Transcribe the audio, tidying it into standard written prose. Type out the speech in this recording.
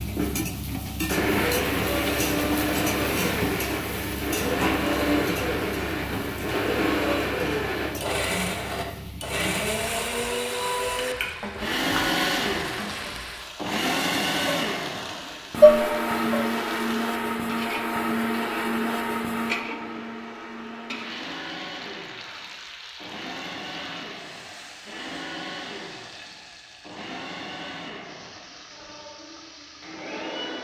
(no speech)